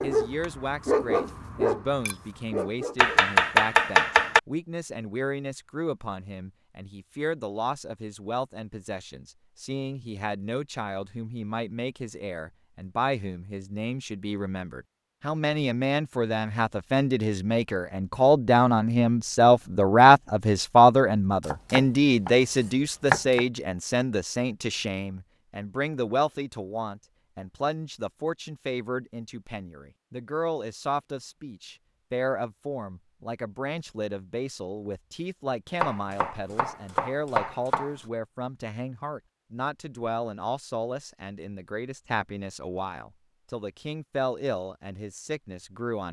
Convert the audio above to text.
His years waxed great, his bones became wasted, and his back bent. Weakness and weariness grew upon him, and he feared the loss of his wealth and possessions, seeing he had no child whom he might make his heir, and by whom his name should be remembered. How many a man for them hath offended his Maker, and called down on himself the wrath of his father and mother. Indeed, they seduce the sage, and send the saint to shame, and bring the wealthy to want, and plunge the fortune-favored into penury. The girl is soft of speech, fair of form, like a branchlet of basil, with teeth like chamomile petals, and hair like halters wherefrom to hang heart, not to dwell in all solace and in the greatest happiness a while, till the king fell ill, and his sickness grew on